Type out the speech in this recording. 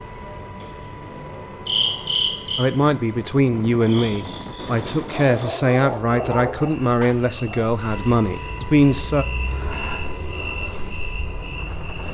Now, it might be between you and me. I took care to say outright that I couldn't marry unless a girl had money. It's been so...